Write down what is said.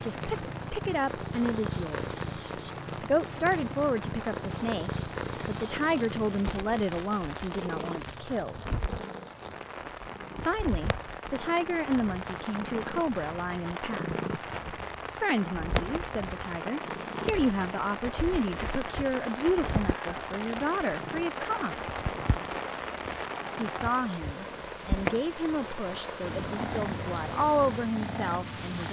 Just pick it up and it is yours." The goat started forward to pick up the snake, but the tiger told him to let it alone if he did not want to be killed. Finally, the tiger and the monkey came to a cobra lying in the path. "Friend Monkey," said the tiger, "here you have the opportunity to procure a beautiful necklace for your daughter, free of cost." He saw him and gave him a push so that he spilled blood all over himself and his